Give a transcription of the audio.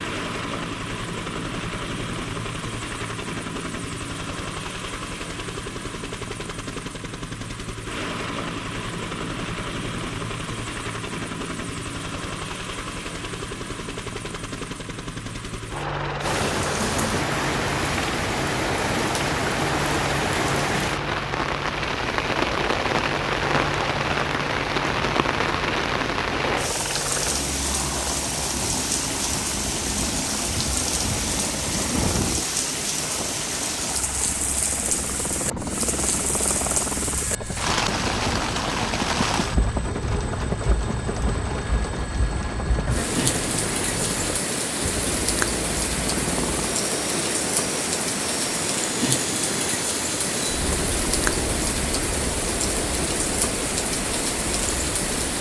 (no speech)